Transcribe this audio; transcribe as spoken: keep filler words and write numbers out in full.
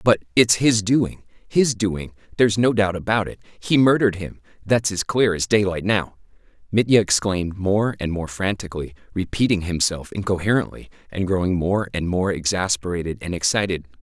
But it's his doing. His doing. There's no doubt about it. He murdered him. That's as clear as daylight now." Mitya exclaimed more and more frantically, repeating himself incoherently and growing more and more exasperated and excited.